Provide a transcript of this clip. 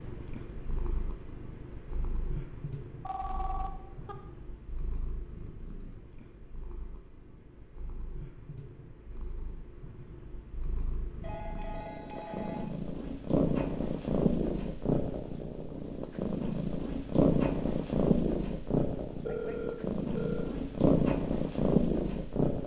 (no speech)